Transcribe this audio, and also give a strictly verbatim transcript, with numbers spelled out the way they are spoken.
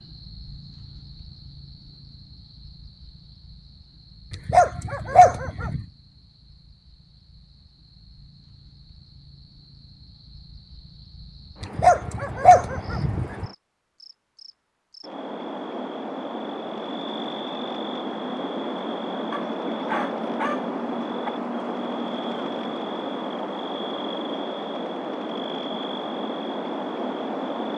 (no speech)